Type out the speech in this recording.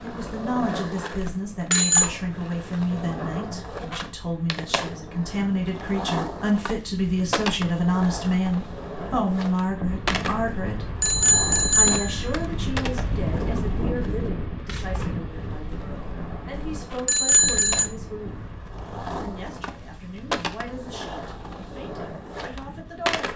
It was the knowledge of this business that made her shrink away from me that night, when she told me that she was a contaminated creature, unfit to be the associate of an honest man. Oh, Margaret, Margaret. I'm as sure that she is dead as that we are living, decisively replied the Earl, and he spoke but according to his belief. And yesterday afternoon, as white as a sheet, fainted right off at the door.